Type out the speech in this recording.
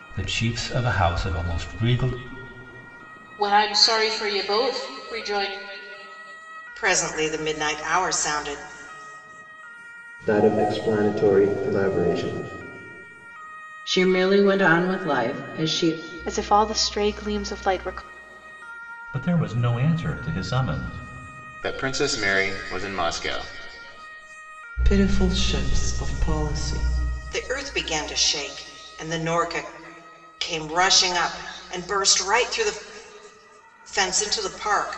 the chiefs of a house of almost regal... Well, I'm sorry for you both, rejoined... Presently the midnight hour sounded. That of explanatory elaboration. She merely went on with life as if all the stray gleams of light were... But there was no answer to his summons. That Princess Mary was in Moscow. Pitiful ships of policy. The earth began to shake, and the Norka came rushing up and burst right through the fence into the park.